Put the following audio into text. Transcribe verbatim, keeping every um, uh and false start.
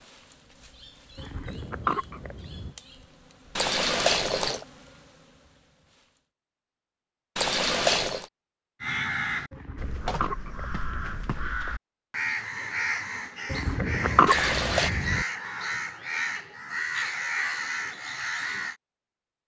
(no speech)